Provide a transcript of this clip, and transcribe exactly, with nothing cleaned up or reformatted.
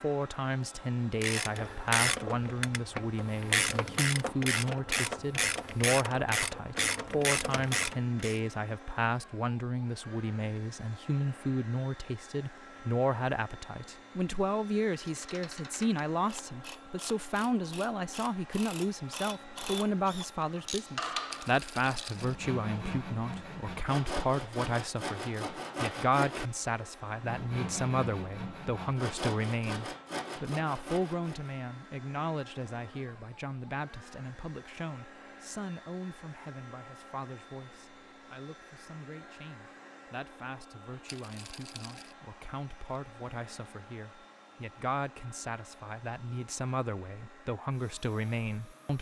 Four times ten days I have passed wandering this woody maze, and human food nor tasted, nor had appetite. Four times ten days I have passed wandering this woody maze, and human food nor tasted, nor had appetite. When twelve years he scarce had seen, I lost him, but so found as well I saw he could not lose himself, but went about his father's business. That fast virtue I impute not, or count part of what I suffer here, yet God can satisfy that need some other way, though hunger still remain. But now full grown to man, acknowledged as I hear by John the Baptist and in public shown, Son owned from heaven by his Father's voice, I look for some great change. That fast virtue I impute not, or count part of what I suffer here, yet God can satisfy that need some other way, though hunger still remain. Count